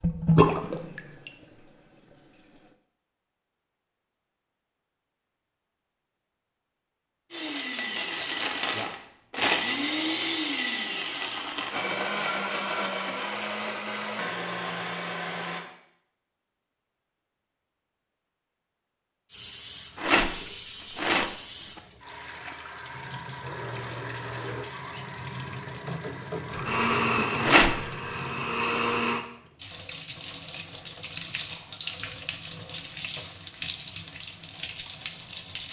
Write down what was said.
(no speech)